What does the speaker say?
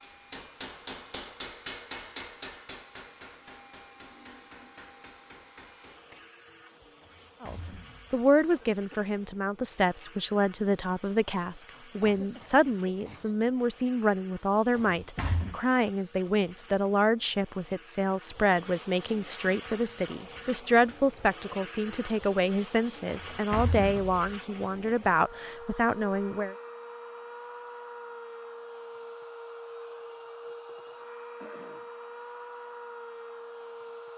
The word was given for him to mount the steps which led to the top of the cask, when, suddenly, some men were seen running with all their might, crying as they went that a large ship with its sails spread was making straight for the city. This dreadful spectacle seemed to take away his senses, and all day long he wandered about without knowing where.